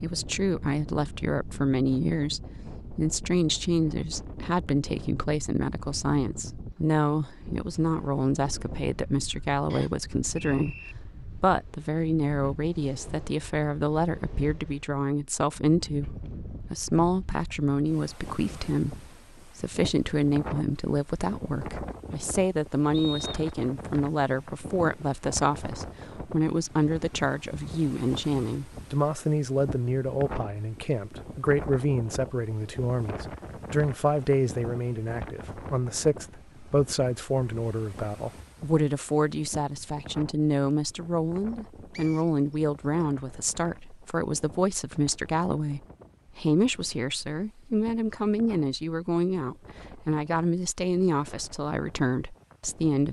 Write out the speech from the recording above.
It was true I had left Europe for many years, and strange changes had been taking place in medical science. No, it was not Roland's escapade that Mr. Galloway was considering, but the very narrow radius that the affair of the letter appeared to be drawing itself into. A small patrimony was bequeathed him, sufficient to enable him to live without work. I say that the money was taken from the letter before it left this office, when it was under the charge of you and Channing. Demosthenes led them near to Olpi and encamped, a great ravine separating the two armies. During 5 days they remained inactive. On the 6th, both sides formed an order of battle. Would it afford you satisfaction to know Mr. Roland? And Roland wheeled round with a start, for it was the voice of Mr. Galloway. Hamish was here, sir. You met him coming in as you were going out, and I got him to stay in the office till I returned. It's the end of